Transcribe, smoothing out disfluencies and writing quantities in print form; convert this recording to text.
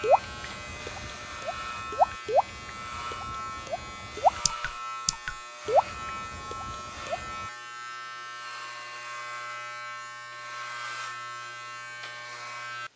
(no speech)